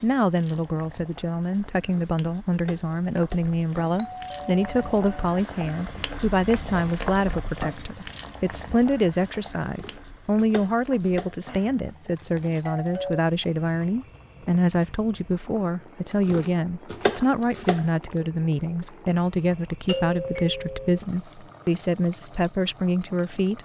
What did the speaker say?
"Now then, little girl," said the gentleman, tucking the bundle under his arm and opening the umbrella. Then he took hold of Polly's hand, who by this time was glad of a protector. "It's splendid as exercise, only you'll hardly be able to stand it," said Sergey Ivanovitch without a shade of irony. "And as I've told you before, I tell you again, it's not right for you not to go to the meetings, and altogether to keep out of the district business," said Mrs. Pepper, springing to her feet.